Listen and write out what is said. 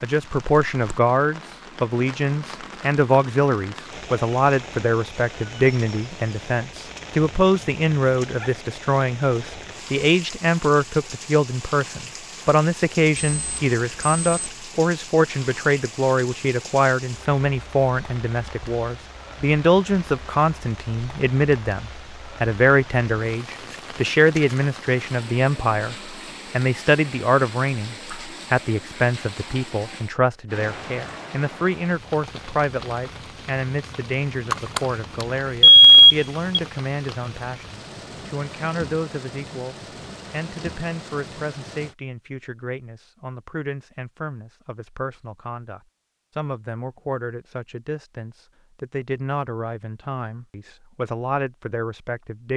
A just proportion of guards, of legions, and of auxiliaries was allotted for their respective dignity and defense. To oppose the inroad of this destroying host, the aged emperor took the field in person, but on this occasion either his conduct or his fortune betrayed the glory which he had acquired in so many foreign and domestic wars. The indulgence of Constantine admitted them, at a very tender age, to share the administration of the empire, and they studied the art of reigning, at the expense of the people entrusted to their care. In the free intercourse of private life, and amidst the dangers of the court of Galerius, he had learned to command his own passions, to encounter those of his equals, and to depend for his present safety and future greatness on the prudence and firmness of his personal conduct. Some of them were quartered at such a distance that they did not arrive in time. Was allotted for their respective